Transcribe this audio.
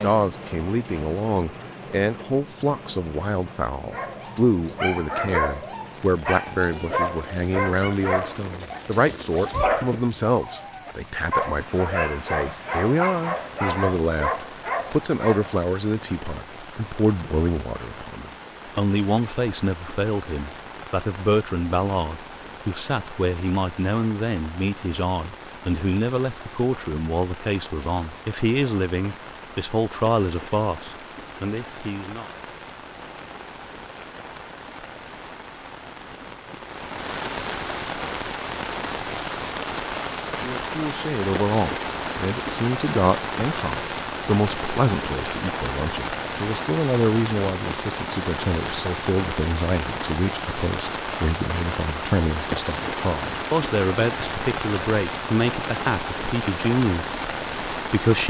Daws came leaping along, and whole flocks of wildfowl flew over the cairn, where blackberry bushes were hanging round the old stone. The right sort come of themselves. They tap at my forehead and say, "Here we are." His mother laughed, put some elderflowers in a teapot, and poured boiling water upon them. Only one face never failed him, that of Bertrand Ballard, who sat where he might now and then meet his eye, and who never left the courtroom while the case was on. If he is living, this whole trial is a farce, and if he is not... Cool shade overall, and it seemed to Dot and Tom the most pleasant place to eat their luncheon. There was still another reason why the assistant superintendent was so filled with anxiety to reach a place where he could notify the attorneys to stop the trial. Was there about this particular break to make it the hat of Peter Jr.? Because she